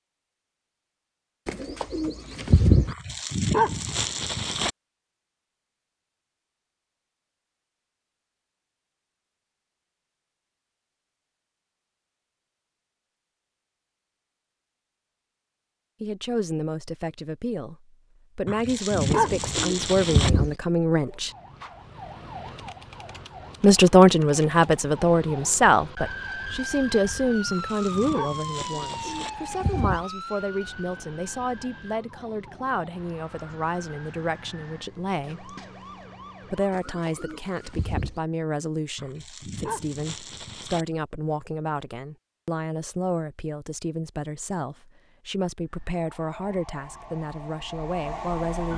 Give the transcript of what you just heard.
He had chosen the most effective appeal, but Maggie's will was fixed unswervingly on the coming wrench. Mr. Thornton was in habits of authority himself, but she seemed to assume some kind of rule over him at once. For several miles before they reached Milton, they saw a deep lead-colored cloud hanging over the horizon in the direction in which it lay. But there are ties that can't be kept by mere resolution, said Stephen, starting up and walking about again. Rely on a slower appeal to Stephen's better self. She must be prepared for a harder task than that of rushing away while resolute.